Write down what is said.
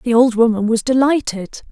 The old woman was delighted.